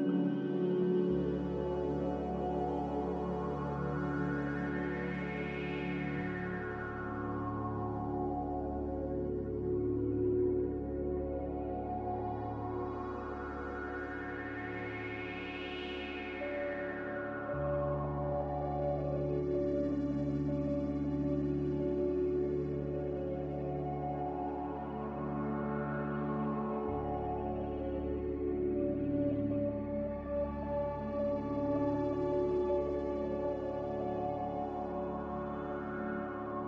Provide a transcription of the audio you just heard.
(no speech)